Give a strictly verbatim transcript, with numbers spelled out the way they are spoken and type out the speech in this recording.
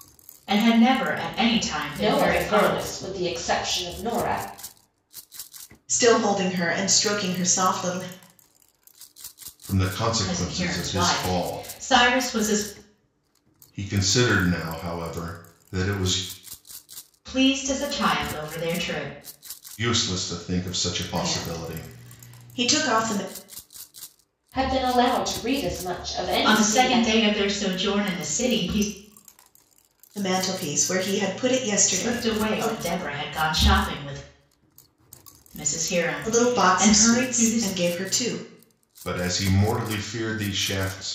and had never at any time been no very other girls, with the exception of Nora. Still holding her and stroking her softly. From the consequences of his wife, fall, Cyrus was as... He considered now, however, that it was... pleased as a child over their trip. Useless to think of such a possibility. Yeah. He took off the... had been allowed to read as much of any... On the second day of their sojourn in the city, he... the mantelpiece, where he had put it yesterday, slipped away oh. when Deborah had gone shopping with Missus Hiram. A little box and hurried through and gave her two. But as he mortally feared these shafts,